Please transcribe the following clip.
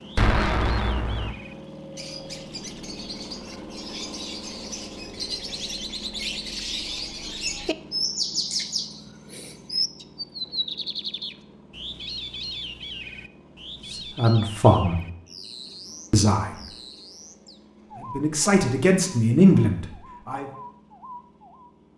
And fun. Design. I've been excited against me in England.